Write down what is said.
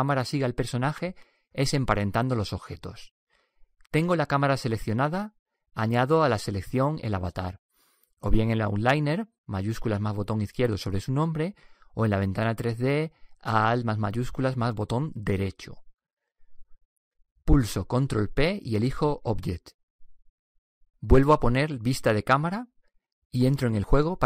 cámara siga el personaje es emparentando los objetos. Tengo la cámara seleccionada, añado a la selección el avatar, o bien en el outliner, mayúsculas más botón izquierdo sobre su nombre, o en la ventana 3D, alt más mayúsculas más botón derecho. Pulso Control P y elijo Object. Vuelvo a poner vista de cámara y entro en el juego